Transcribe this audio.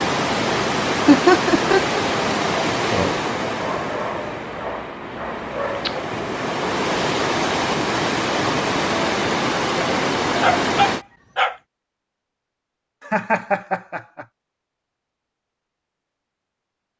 (no speech)